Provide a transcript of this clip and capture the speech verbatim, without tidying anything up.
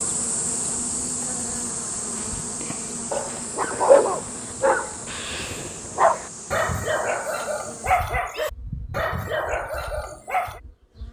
(no speech)